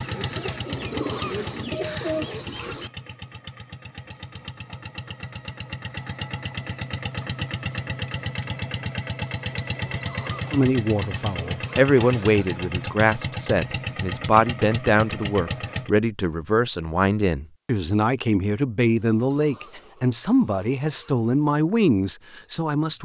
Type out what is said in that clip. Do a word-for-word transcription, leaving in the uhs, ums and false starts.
So many waterfowl. Everyone waited with his grasp set and his body bent down to the work, ready to reverse and wind in. And I came here to bathe in the lake, and somebody has stolen my wings, so I must